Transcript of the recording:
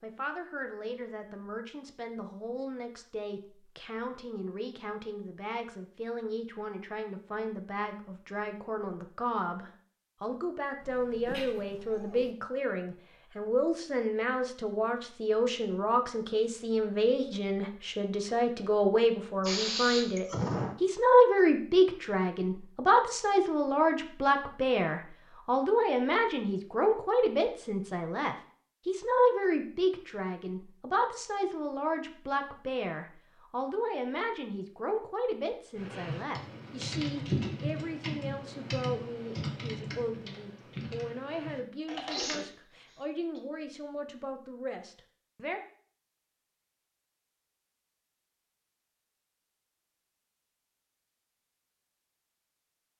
My father heard later that the merchant spent the whole next day counting and recounting the bags and filling each one and trying to find the bag of dried corn on the cob. I'll go back down the other way through the big clearing, and we'll send Mouse to watch the ocean rocks in case the invasion should decide to go away before we find it. He's not a very big dragon, about the size of a large black bear, although I imagine he's grown quite a bit since I left. He's not a very big dragon, about the size of a large black bear, although I imagine he's grown quite a bit since I left. You see, everything else about me is ugly. When I had a beautiful tusk, I didn't worry so much about the rest.